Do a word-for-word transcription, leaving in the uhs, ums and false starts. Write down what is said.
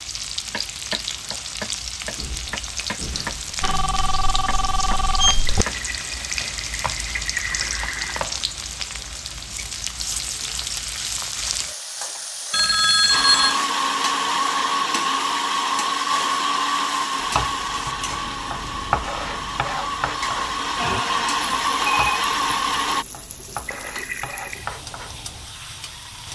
(no speech)